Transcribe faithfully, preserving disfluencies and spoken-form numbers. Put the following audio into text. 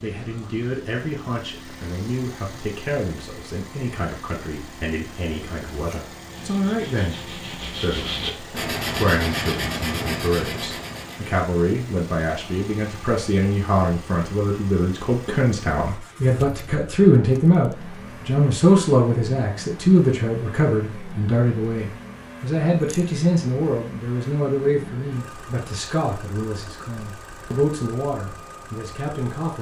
They had endured every hardship, and they knew how to take care of themselves in any kind of country and in any kind of weather. It's all right then, said Lambert, wearing insurance and berets. The cavalry, led by Ashby, began to press the enemy hard in front of a little village called Kernstown. We had but to cut through and take them out. John was so slow with his axe that two of the trout recovered and darted away. As I had but fifty cents in the world, there was no other way for me but to scoff at Willis's claim. The boat's in the water, and as Captain Coffin